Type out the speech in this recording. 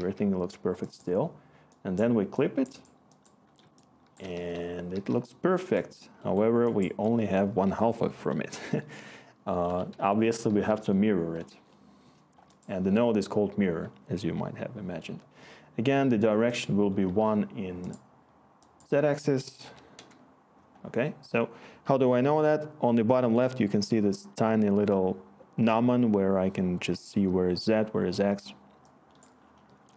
Everything looks perfect still. And then we clip it and it looks perfect. However, we only have 1/2 from it. Obviously, we have to mirror it. And the node is called mirror, as you might have imagined. Again, the direction will be 1 in z-axis. Okay, so how do I know that? On the bottom left, you can see this tiny little gnomon where I can just see where is z, where is x.